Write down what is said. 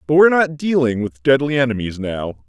But we're not dealing with deadly enemies now.